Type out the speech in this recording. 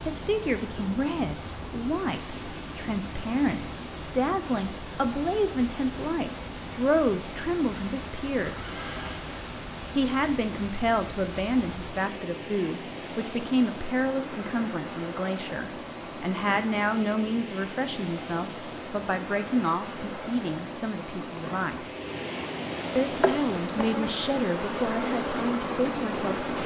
His figure became red, white, transparent, dazzling, a blaze of intense light, rose, trembled, and disappeared. He had been compelled to abandon his basket of food, which became a perilous encumbrance on the glacier, and had now no means of refreshing himself but by breaking off and eating some of the pieces of ice. Their sound made me shudder before I had time to say to myself,